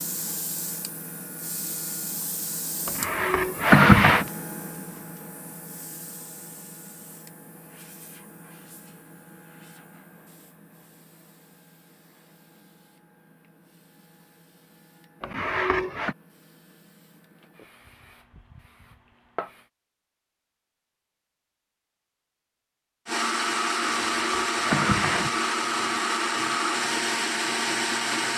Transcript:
(no speech)